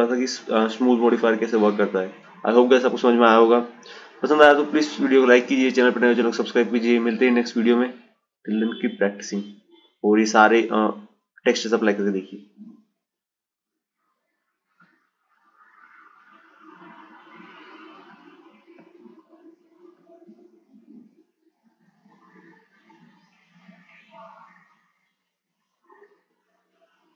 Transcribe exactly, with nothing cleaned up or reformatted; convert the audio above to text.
था कि smooth modifier कैसे वर्क करता है। आई होप गाइस आपको समझ में आया होगा। पसंद आया तो प्लीज वीडियो को लाइक कीजिए, चैनल पर नए चैनल को सब्सक्राइब कीजिए। मिलते हैं नेक्स्ट वीडियो में। टिल देन कीप प्रैक्टिसिंग और ये सारे टेक्सचर्स अप्लाई करके देखिए।